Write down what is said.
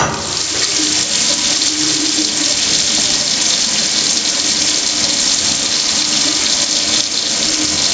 (no speech)